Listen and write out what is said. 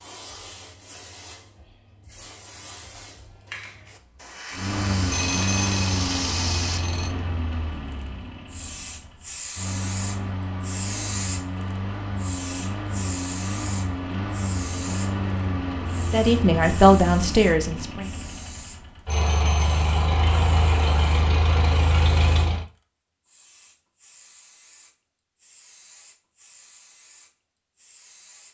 That evening I fell downstairs and sprained.